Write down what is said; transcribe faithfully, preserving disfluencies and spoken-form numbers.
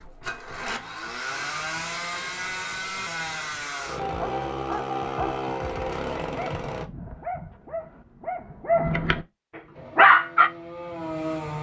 (no speech)